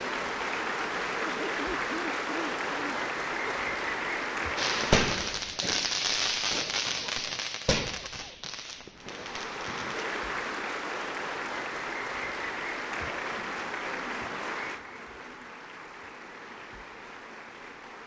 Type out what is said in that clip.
(no speech)